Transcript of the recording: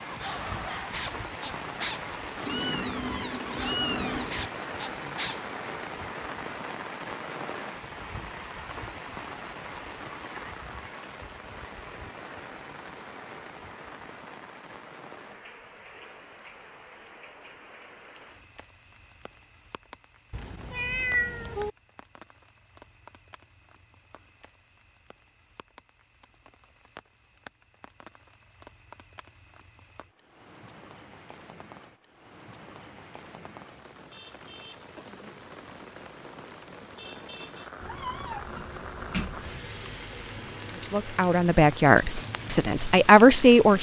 Look out on the backyard. Accident I ever see or